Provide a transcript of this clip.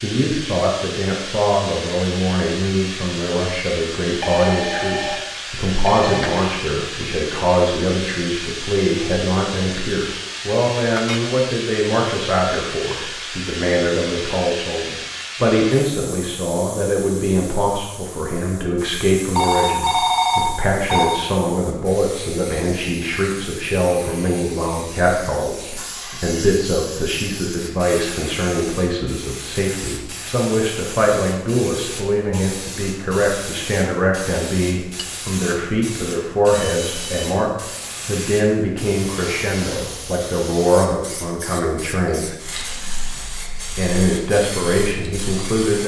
He thought that Aunt Frog, although he worn a nude from the rush of a great body of troops, the composite monster, which had caused the other troops to flee, had not been pierced. Well then, what did they march us out here for? He demanded of the tall soldier. But he instantly saw that it would be impossible for him to escape from the regiment. With passionate song of the bullets and the banshee shrieks of shells and mingled loud catcalls, and bits of the sheath's advice concerning places of safety. Some wished to fight like duelists, believing it to be correct to stand erect and be, from their feet to their foreheads, a mark. The din became crescendo, like the roar of an oncoming train. And in his desperation, he concluded